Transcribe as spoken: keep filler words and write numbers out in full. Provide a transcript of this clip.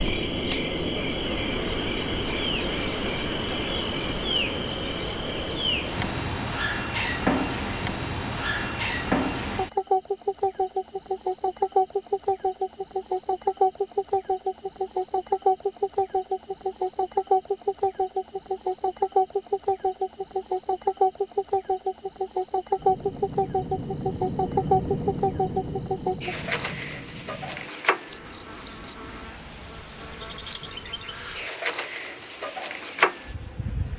(no speech)